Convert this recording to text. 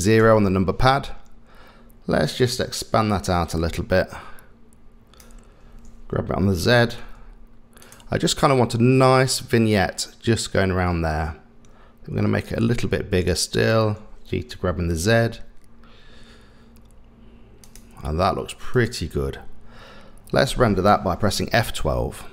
0 on the number pad. Let's just expand that out a little bit. Grab it on the Z. I just kind of want a nice vignette just going around there. I'm going to make it a little bit bigger still. G to grabbing the Z. And that looks pretty good. Let's render that by pressing F12.